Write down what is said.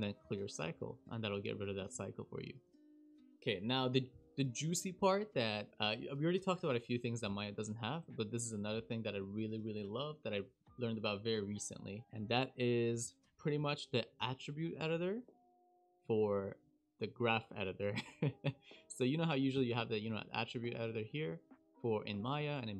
then clear cycle, and that'll get rid of that cycle for you. Okay, now the juicy part that we already talked about a few things that Maya doesn't have, but this is another thing that I really love that I learned about very recently, and that is pretty much the attribute editor for the graph editor. So you know how usually you have the attribute editor here for in Maya and in